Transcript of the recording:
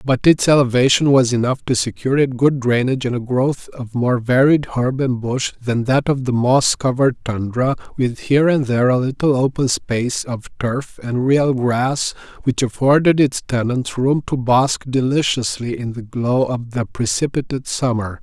but its elevation was enough to secure it good drainage and a growth of more varied herb and bush than that of the moss-covered tundra, with here and there a little open space of turf and real grass, which afforded its tenants room to bask deliciously in the glow of the precipitate summer.